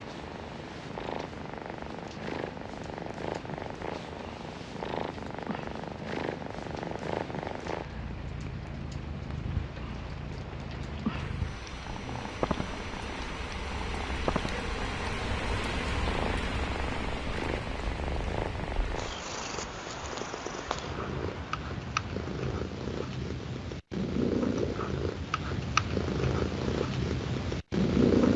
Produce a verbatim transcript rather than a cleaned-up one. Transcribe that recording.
(no speech)